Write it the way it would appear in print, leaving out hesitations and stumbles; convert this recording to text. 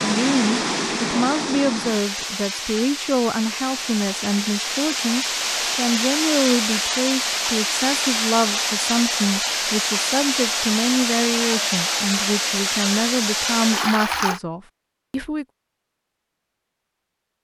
It must be observed that spiritual unhealthiness and misfortune can generally be traced to excessive love for something which is subject to many variations and which we can never become masters of. If we